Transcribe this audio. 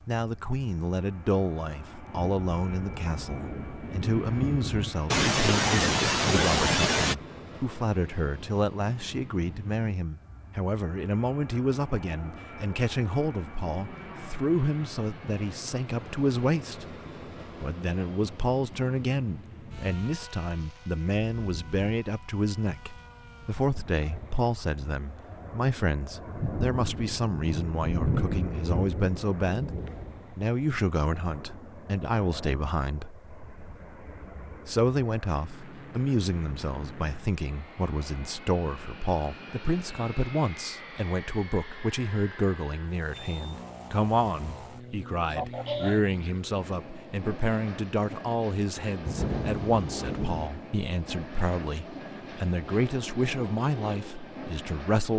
Now the queen led a dull life, all alone in the castle, and to amuse herself she paid visits to the robber captain, who flattered her till at last she agreed to marry him. However, in a moment he was up again, and catching hold of Paul, threw him so that he sank up to his waist. But then it was Paul's turn again, and this time the man was buried up to his neck. The fourth day, Paul said to them, "My friends, there must be some reason why your cooking has always been so bad. Now you shall go and hunt, and I will stay behind." So they went off, amusing themselves by thinking what was in store for Paul. The prince got up at once, and went to a brook which he heard gurgling near at hand. "Come on," he cried, rearing himself up, and preparing to dart all his heads at once at Paul. He answered proudly, "And the greatest wish of my life is to wrestle